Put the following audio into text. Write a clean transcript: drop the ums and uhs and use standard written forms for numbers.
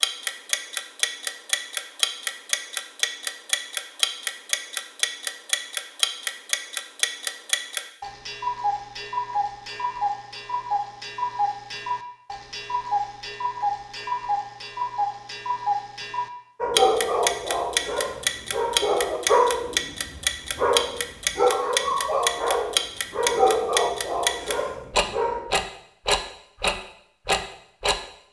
(no speech)